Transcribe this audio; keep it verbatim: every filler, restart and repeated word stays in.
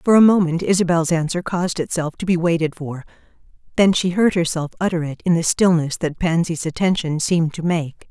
For a moment Isabel's answer caused itself to be waited for. Then she heard herself utter it in the stillness that Pansy's attention seemed to make.